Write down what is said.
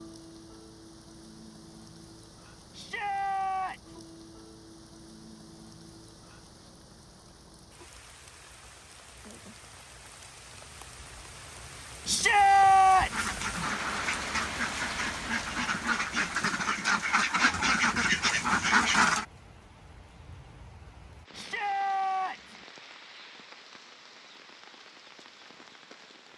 Shit! Shit!